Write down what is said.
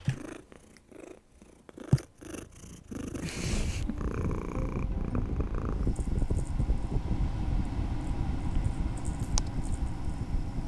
(no speech)